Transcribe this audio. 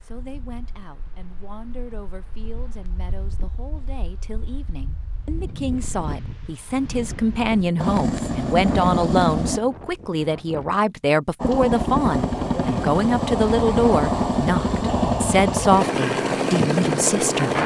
So they went out and wandered over fields and meadows the whole day till evening. When the king saw it, he sent his companion home and went on alone so quickly that he arrived there before the fawn, and going up to the little door, knocked and said softly, "Dear little sister,